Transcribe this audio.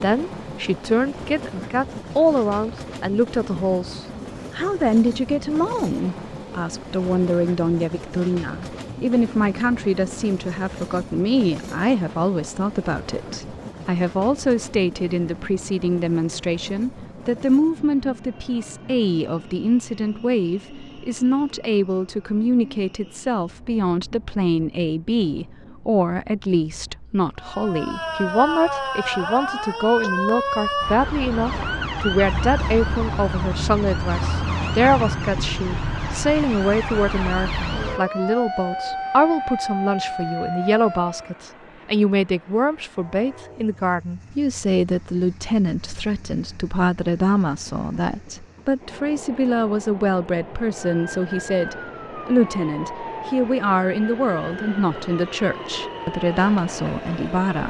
Then she turned Kit and Kat all around and looked at the holes. "How then did you get along?" asked the wondering Doña Victorina. "Even if my country does seem to have forgotten me, I have always thought about it. I have also stated in the preceding demonstration that the movement of the piece A of the incident wave is not able to communicate itself beyond the plane AB, or at least not wholly." He wondered if she wanted to go in the milk cart badly enough to wear that apron over her Sunday dress. There was Kat's shoe, sailing away toward America, like a little boat. "I will put some lunch for you in the yellow basket, and you may dig worms for bait in the garden." You say that the lieutenant threatened to Padre Damaso that. But Fray Sibylla was a well-bred person, so he said, "Lieutenant, here we are in the world and not in the church. Padre Damaso and Ibarra